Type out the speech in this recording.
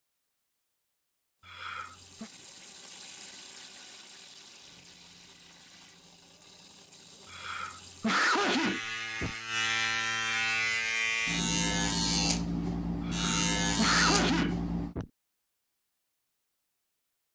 (no speech)